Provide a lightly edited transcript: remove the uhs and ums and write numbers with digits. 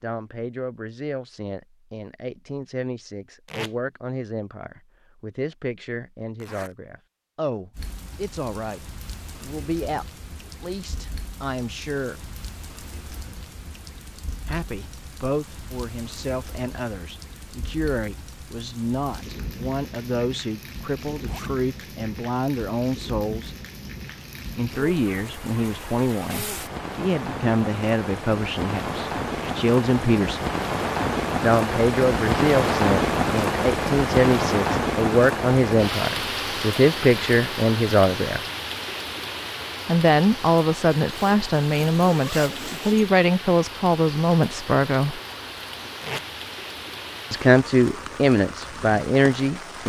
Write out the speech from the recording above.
Dom Pedro Brazil sent in 1876 a work on his empire, with his picture and his autograph. Oh, it's all right. We'll be out. At least, I am sure. Happy, both for himself and others, the curate was not one of those who cripple the truth and blind their own souls. In 3 years, when he was 21, he had become the head of a publishing house, Shields and Peterson. Dom Pedro Brazil sent in 1876 a work on his empire, with his picture and his autograph. And then, all of a sudden, it flashed on me in a moment of, what do you writing fellows call those moments, Spargo? It's come to eminence by energy